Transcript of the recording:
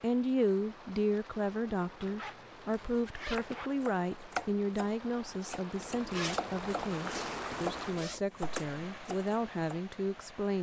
And you, dear clever doctor, are proved perfectly right in your diagnosis of the sentiment of the case. To my secretary, without having to explain